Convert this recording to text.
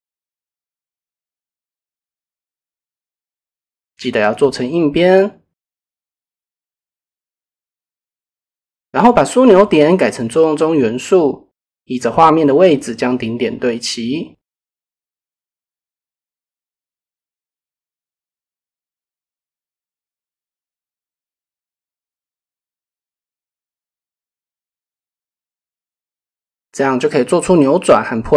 记得要做成硬边，然后把枢纽点改成作用中元素，依着画面的位置将顶点对齐。这样就可以做出扭转和破